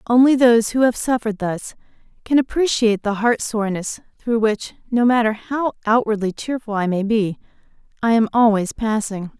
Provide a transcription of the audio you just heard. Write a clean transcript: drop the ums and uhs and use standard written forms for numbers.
Only those who have suffered thus can appreciate the heart soreness through which, no matter how outwardly cheerful I may be, I am always passing.